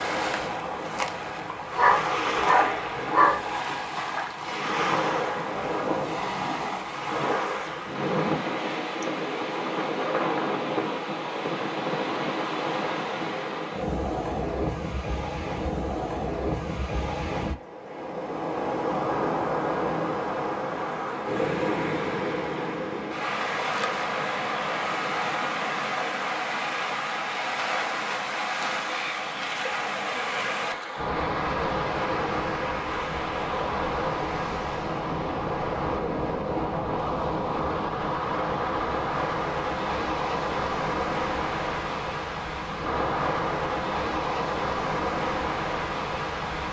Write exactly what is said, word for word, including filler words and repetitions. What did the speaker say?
(no speech)